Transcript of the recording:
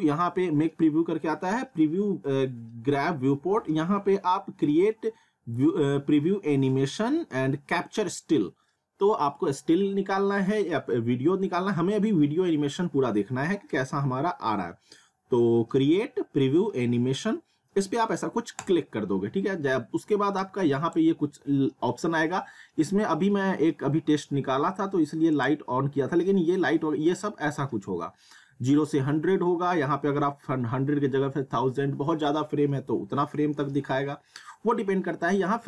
यहाँ पे make preview करके आता है, प्रीव्यू ग्रैब व्यू पोर्ट। यहाँ पे आप create preview animation and capture still, तो आपको स्टिल निकालना है या वीडियो निकालना है। हमें अभी वीडियो एनिमेशन पूरा देखना है कि कैसा हमारा आ रहा है। तो क्रिएट प्रीव्यू एनिमेशन, इस पे आप ऐसा कुछ क्लिक कर दोगे, ठीक है। जब उसके बाद आपका यहाँ पे ये कुछ ऑप्शन आएगा। इसमें अभी मैं अभी टेस्ट निकाला था तो इसलिए लाइट ऑन किया था, लेकिन ये लाइट ये सब ऐसा कुछ होगा। 0 से 100 होगा। यहाँ पे अगर आप 100 की जगह पे 1000 बहुत ज्यादा फ्रेम है तो उतना फ्रेम तक दिखाएगा, वो डिपेंड करता है यहाँ